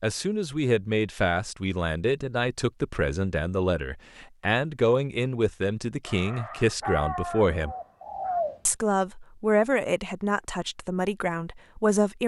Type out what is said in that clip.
As soon as we had made fast, we landed, and I took the present and the letter, and going in with them to the king, kissed ground before him. His glove, wherever it had not touched the muddy ground, was of